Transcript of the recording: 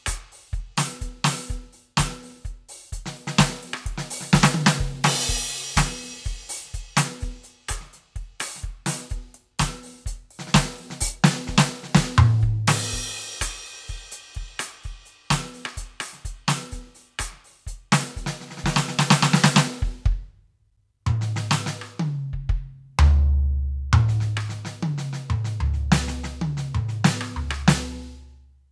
(no speech)